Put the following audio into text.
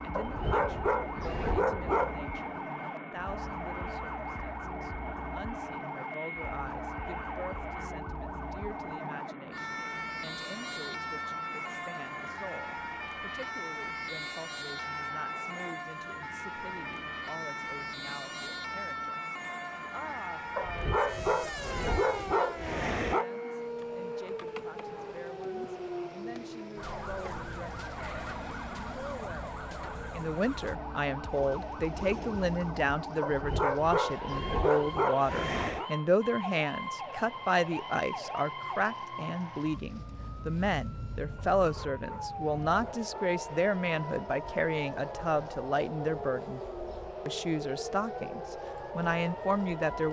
It didn't fluctuate, but in its middle nature. 1,000 little circumstances, unseen by vulgar eyes, give birth to sentiments dear to the imagination, and to inquiries which expand the soul, particularly when cultivation has not smoothed into insipidity all its originality of character. "Ah!" cried Susan, "see that pretty hands, and Jacob clapped his bare ones." And then she moved forward and dressed Fanny in the doorway. In the winter, I am told, they take the linen down to the river to wash it in the cold water, and though their hands, cut by the ice, are cracked and bleeding, the men, their fellow servants, will not disgrace their manhood by carrying a tub to lighten their burden. Shoes or stockings, when I inform you that their